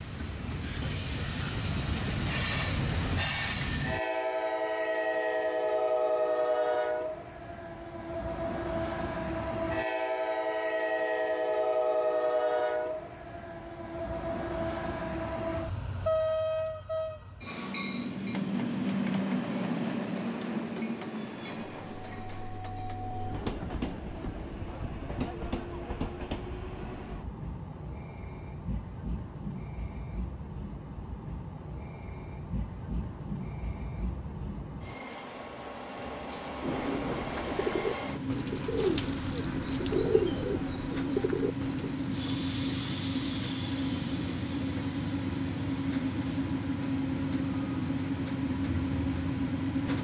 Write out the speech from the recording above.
(no speech)